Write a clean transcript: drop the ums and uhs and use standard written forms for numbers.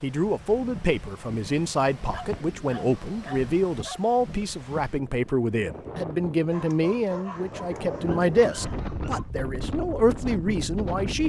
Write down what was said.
He drew a folded paper from his inside pocket, which, when opened, revealed a small piece of wrapping paper within. It had been given to me and which I kept in my desk. But there is no earthly reason why she